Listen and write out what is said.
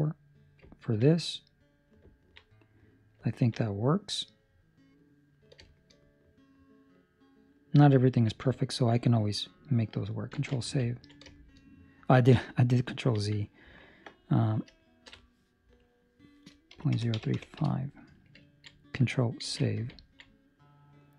for this. I think that works. Not everything is perfect, so I can always make those work. Control save. Oh, I did Control Z. 0.035. Control save.